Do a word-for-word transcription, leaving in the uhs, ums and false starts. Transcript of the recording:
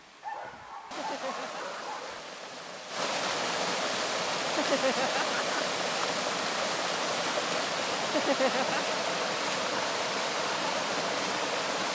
(no speech)